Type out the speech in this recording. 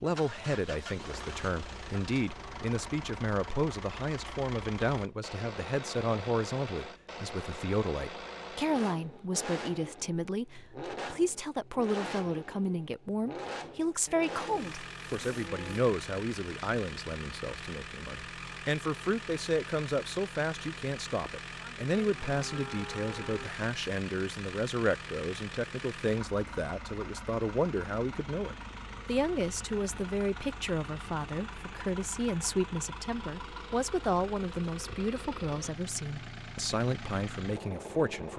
Level-headed, I think, was the term. Indeed, in the speech of Mariposa, the highest form of endowment was to have the head set on horizontally, as with a theodolite. Caroline, whispered Edith timidly, please tell that poor little fellow to come in and get warm. He looks very cold. Of course, everybody knows how easily islands lend themselves to making money. And for fruit, they say it comes up so fast you can't stop it. And then he would pass into details about the hash-enders and the resurrectos and technical things like that till it was thought a wonder how he could know it. The youngest, who was the very picture of her father for courtesy and sweetness of temper, was withal one of the most beautiful girls ever seen. A silent pine for making a fortune for